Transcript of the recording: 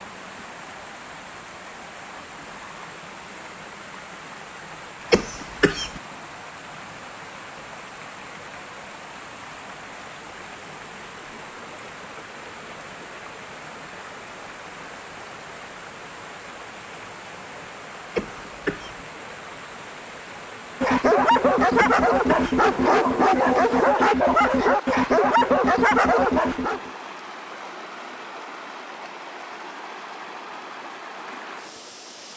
(no speech)